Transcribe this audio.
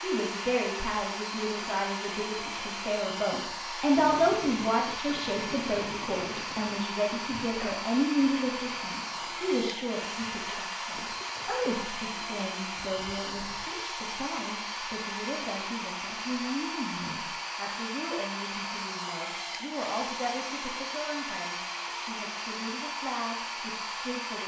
She was very proud of this little daughter's ability to sail a boat, and although he watched her shape the boat course and was ready to give her any needed assistance, he was sure that he could trust her. "Oh!" exclaimed Sylvia, with such surprise that the little darky looked at her wonderingly. "As for you, Amy," continued Meg, "you were altogether too particular and kind." She had saluted a flag which stood for the